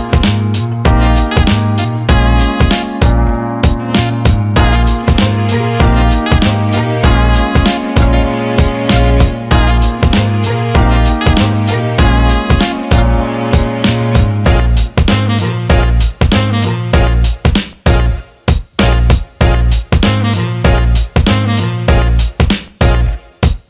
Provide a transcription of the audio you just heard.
(no speech)